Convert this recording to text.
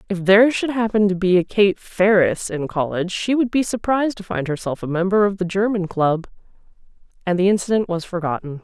If there should happen to be a Kate Ferris in college, she would be surprised to find herself a member of the German club. And the incident was forgotten.